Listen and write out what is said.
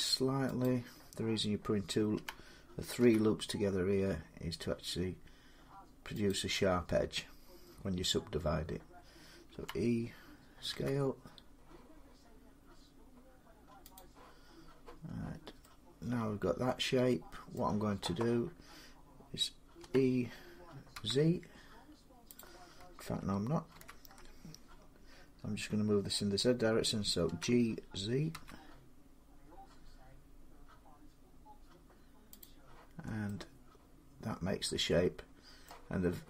slightly. The reason you're putting three loops together here is to actually produce a sharp edge when you subdivide it. So E, scale. Right. Now we've got that shape. What I'm going to do is E, Z. In fact, no, I'm not. I'm just going to move this in the Z direction, so G, Z. And that makes the shape. And